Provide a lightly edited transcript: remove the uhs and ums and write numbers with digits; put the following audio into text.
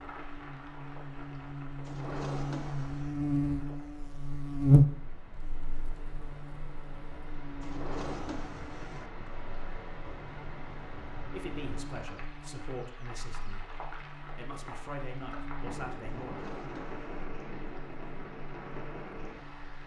If it needs pleasure, support and assistance, it must be Friday night or Saturday morning.